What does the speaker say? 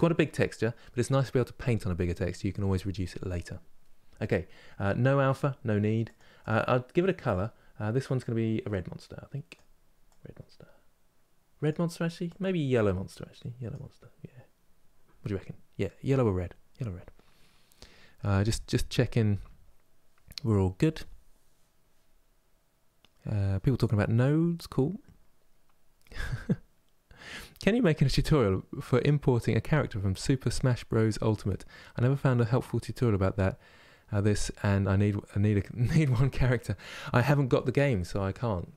quite a big texture, but it's nice to be able to paint on a bigger texture. You can always reduce it later. Okay, no alpha, no need. I'll give it a colour. This one's going to be a red monster, I think. Red monster. Red monster, actually? Maybe yellow monster, actually. Yellow monster, yeah. What do you reckon? Yeah, yellow or red? Yellow or red. Just checking we're all good. People talking about nodes, cool. Can you make a tutorial for importing a character from Super Smash Bros. Ultimate? I never found a helpful tutorial about that. And I need one character. I haven't got the game, so I can't.